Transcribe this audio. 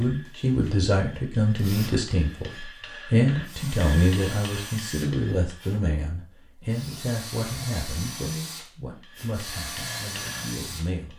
She would desire to come to me disdainfully, and to tell me that I was considerably less than a man, and to ask what had happened, or what must happen when the old male